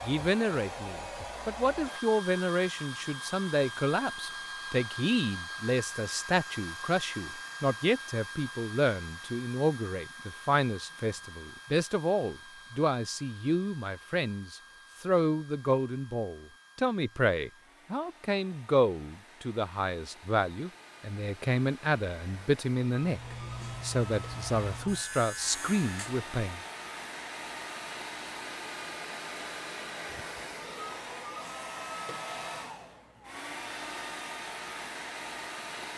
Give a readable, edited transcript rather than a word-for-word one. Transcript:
Ye venerate me. But what if your veneration should someday collapse? Take heed lest a statue crush you. Not yet have people learned to inaugurate the finest festival. Best of all, do I see you, my friends, throw the golden ball. Tell me, pray, how came gold to the highest value? And there came an adder and bit him in the neck, so that Zarathustra screamed with pain.